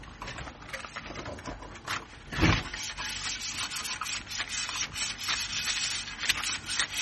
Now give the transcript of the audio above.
(no speech)